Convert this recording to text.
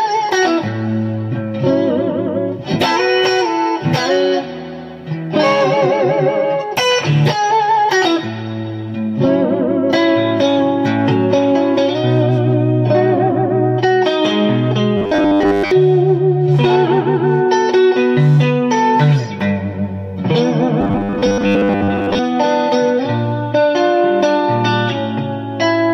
(no speech)